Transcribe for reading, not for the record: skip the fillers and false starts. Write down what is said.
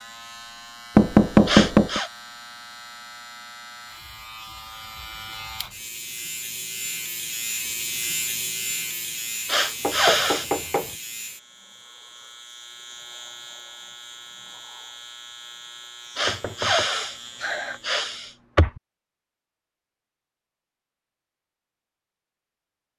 (no speech)